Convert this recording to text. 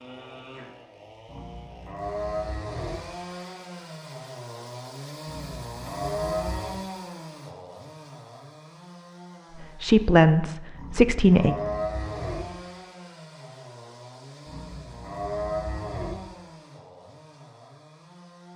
Sheep length 16/8.